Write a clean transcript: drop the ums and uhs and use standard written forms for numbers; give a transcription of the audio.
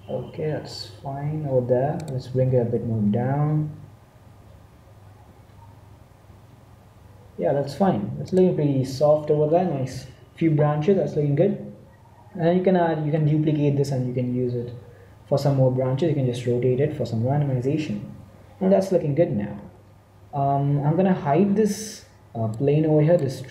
Okay, that's fine over there. Let's bring it a bit more down. Yeah, that's fine. It's looking pretty soft over there. Nice few branches. That's looking good. And you can duplicate this and you can use it for some more branches. You can just rotate it for some randomization. And that's looking good now. I'm gonna hide this plane over here, this